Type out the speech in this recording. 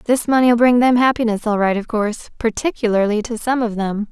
This money'll bring them happiness all right, of course, particularly to some of them.